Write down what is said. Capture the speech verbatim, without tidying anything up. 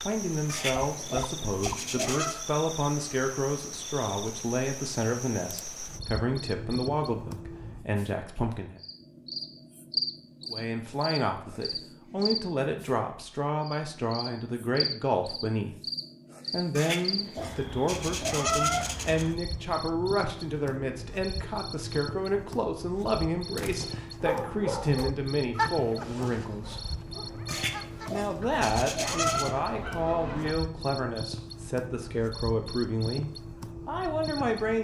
Finding themselves thus opposed, the birds fell upon the Scarecrow's straw which lay at the center of the nest, covering Tip and the Wogglebug, and Jack's Pumpkinhead. Away and flying off with it, only to let it drop straw by straw into the great gulf beneath. And then the door burst open, and Nick Chopper rushed into their midst and caught the Scarecrow in a close and loving embrace that creased him into many folds and wrinkles. "Now that is what I call real cleverness," said the Scarecrow approvingly. "I wonder my brains